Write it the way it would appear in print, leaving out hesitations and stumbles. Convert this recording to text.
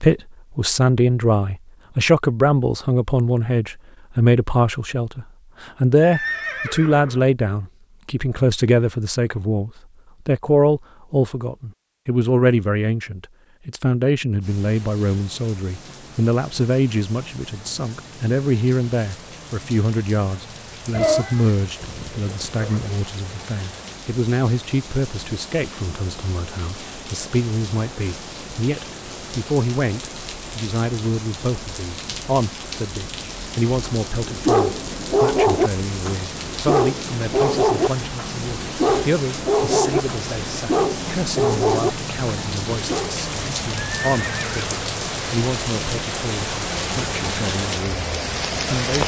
pit was sandy and dry. A shock of brambles hung upon one hedge and made a partial shelter. And there the two lads lay down, keeping close together for the sake of warmth, their quarrel all forgotten. It was already very ancient. Its foundation had been laid by Roman soldiery. In the lapse of ages much of it had sunk, and every here and there, for a few hundred yards, lay submerged below the stagnant waters of the fen. It was now his chief purpose to escape from Tunstall Moat as speedily as might be, and yet, before he went, he desired a word with both of these. "On," said Dick, and he once more pelted forward, Matcham trailing in the rear. Some leaped from their places and plunged into the water. The others he sabred as they sat, cursing them the wild cowards in a voice that was scarcely. "On," said Dick, and he once more pelted forward, Matcham trailing in the rear. And they